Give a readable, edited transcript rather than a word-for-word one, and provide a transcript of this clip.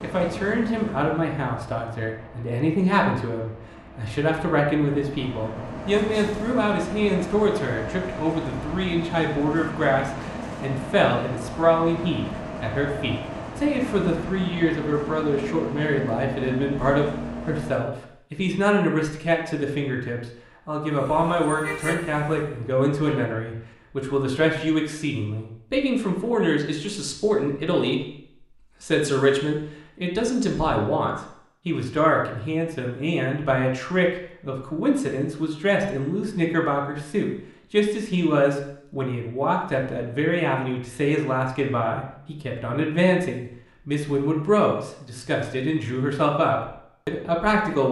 If I turned him out of my house, Doctor, and anything happened to him, I should have to reckon with his people. The young man threw out his hands towards her, tripped over the 3-inch-high border of grass, and fell in a sprawling heap at her feet. Save for the 3 years of her brother's short married life, it had been part of herself. If he's not an aristocrat to the fingertips, I'll give up all my work, turn Catholic, and go into a nunnery, which will distress you exceedingly. Begging from foreigners is just a sport in Italy, said Sir Richmond. It doesn't imply want. He was dark and handsome, and, by a trick of coincidence, was dressed in loose knickerbocker suit, just as he was when he had walked up that very avenue to say his last goodbye. He kept on advancing. Miss Winwood rose, disgusted, and drew herself up. A practical